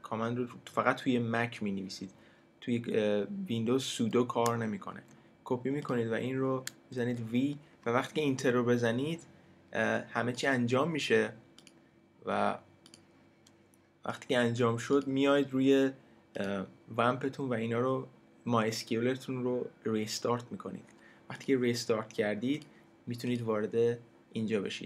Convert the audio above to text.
کامند رو فقط توی مک می نویسید، توی ویندوز سودو کار نمیکنه. کپی میکنید و این رو میزنید V و وقتی که اینتر رو بزنید همه چی انجام میشه و وقتی که انجام شد میاید روی ومپتون و اینا رو MySQLتون رو ریستارت میکنید. وقتی که ریستارت کردید میتونید وارد اینجا بشید.